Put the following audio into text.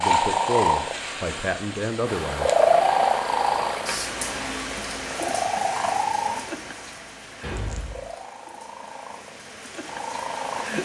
been put forward by patent and otherwise.